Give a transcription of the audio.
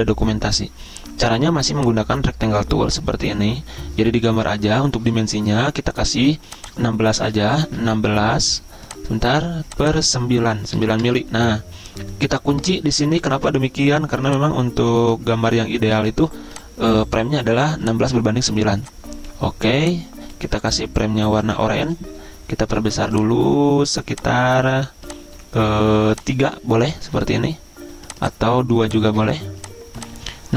dokumentasi. Caranya masih menggunakan rectangle tool seperti ini. Jadi digambar aja untuk dimensinya kita kasih 16 aja, 16 sebentar per 9 mili. Nah, kita kunci di sini. Kenapa demikian? Karena memang untuk gambar yang ideal itu frame-nya adalah 16 berbanding 9. Oke, kita kasih frame-nya warna oranye. Kita perbesar dulu sekitar 3 boleh seperti ini, atau 2 juga boleh.